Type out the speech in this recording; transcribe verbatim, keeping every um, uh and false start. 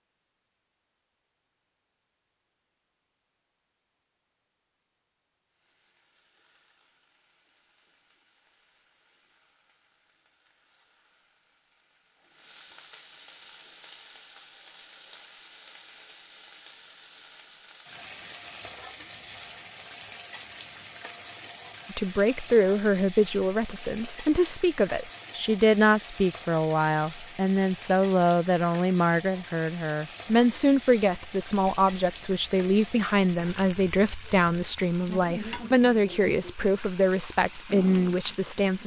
To break through her habitual reticence, and to speak of it. She did not speak for a while, and then so low that only Margaret heard her. Men soon forget the small objects which they leave behind them as they drift down the stream of life. Another curious proof of the respect in which this stanza